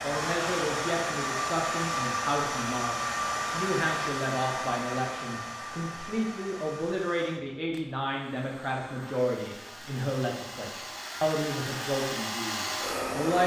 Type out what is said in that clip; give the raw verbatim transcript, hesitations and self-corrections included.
Our measure will get to the discussion on how to mark. New Hampshire led off by an election, completely obliterating the eighty-nine Democratic majority in her legislature. Reality was a broken view.